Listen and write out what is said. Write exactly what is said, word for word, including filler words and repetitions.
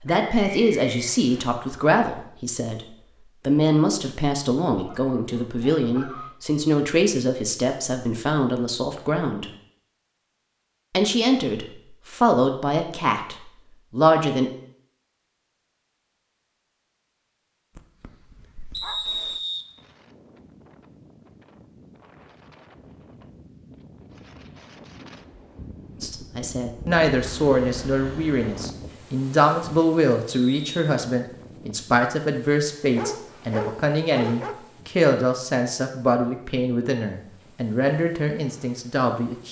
"That path is, as you see, topped with gravel," he said. "The man must have passed along it going to the pavilion, since no traces of his steps have been found on the soft ground." And she entered, followed by a cat, larger than I said. Neither soreness nor weariness, indomitable will to reach her husband, in spite of adverse fates and of a cunning enemy, killed all sense of bodily pain within her, and rendered her instincts doubly acute.